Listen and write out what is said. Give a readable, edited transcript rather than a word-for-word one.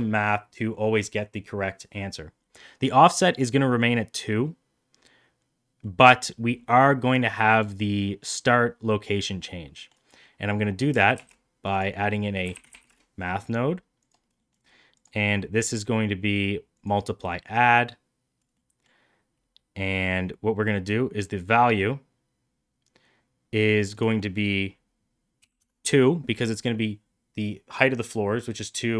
math to always get the correct answer. The offset is going to remain at 2, but we are going to have the start location change. And I'm going to do that by adding in a math node. And this is going to be multiply add. And what we're going to do is the value is going to be 2, because it's going to be the height of the floors, which is 2